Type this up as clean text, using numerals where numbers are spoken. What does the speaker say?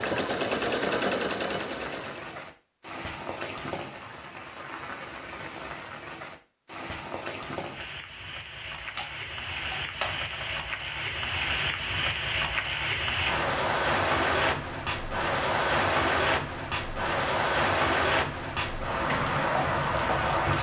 (no speech)